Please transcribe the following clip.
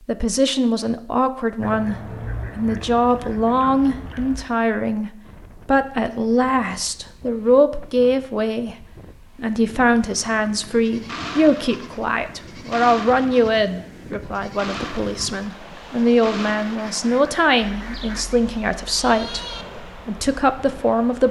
The position was an awkward one, and the job long and tiring. But at last the rope gave way, and he found his hands free. "You keep quiet, or I'll run you in," replied one of the policemen. And the old man lost no time in slinking out of sight, and took up the form of the